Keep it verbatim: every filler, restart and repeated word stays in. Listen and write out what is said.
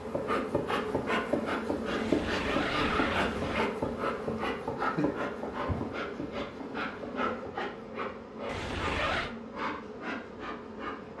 (no speech)